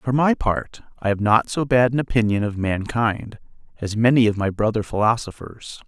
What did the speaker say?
For my part, I have not so bad an opinion of mankind as many of my brother philosophers.